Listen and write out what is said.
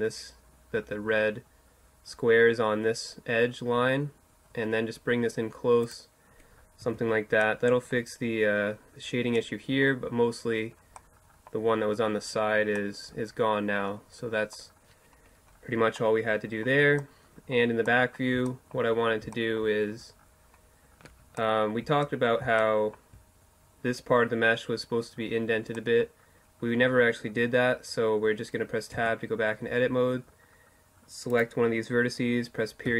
that the red square is on this edge line, and then just bring this in close, something like that. That'll fix the shading issue here, but mostly the one that was on the side is gone now. So that's pretty much all we had to do there. And in the back view, what I wanted to do is, we talked about how this part of the mesh was supposed to be indented a bit. We never actually did that, so we're just going to press tab to go back in edit mode, select one of these vertices, press period